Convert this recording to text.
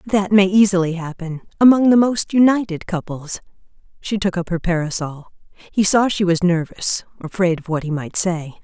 That may easily happen among the most united couples. She took up her parasol. He saw she was nervous, afraid of what he might say.